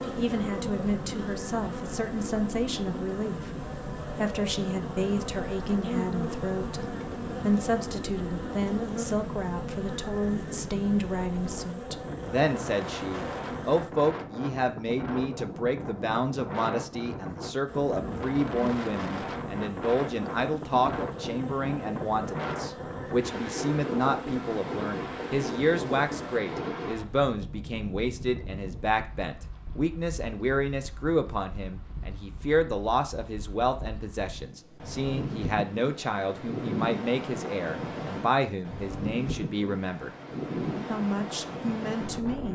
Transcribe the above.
She even had to admit to herself a certain sensation of relief after she had bathed her aching head and throat, then substituted a thin silk wrap for the torn, stained riding suit. Then said she, "O folk, ye have made me to break the bounds of modesty and the circle of free-born women, and indulge in idle talk of chambering and wantonness, which beseemeth not people of learning. His years waxed great, his bones became wasted, and his back bent. Weakness and weariness grew upon him, and he feared the loss of his wealth and possessions, seeing he had no child whom he might make his heir, and by whom his name should be remembered." How much you meant to me!